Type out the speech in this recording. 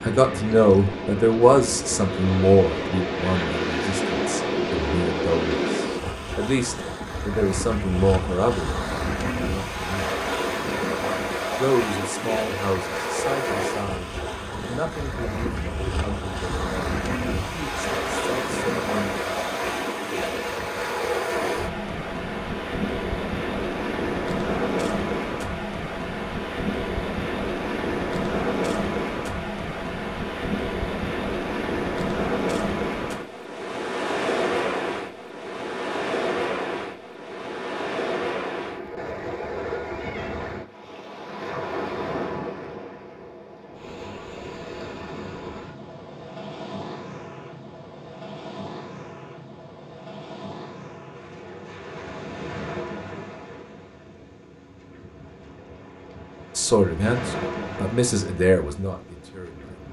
I got to know that there was something more to one in existence than mere dullness. At least, that there was something more for others. Rows of small houses, side by side, with nothing to remove from the comfort of the land, and heaps of self-certain sort of answer, but Mrs. Adair was not deterred.